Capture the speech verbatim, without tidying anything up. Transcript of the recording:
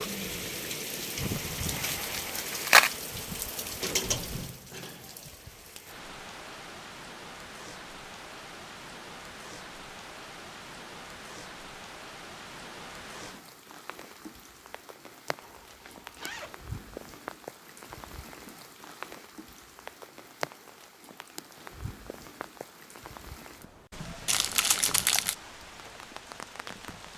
(no speech)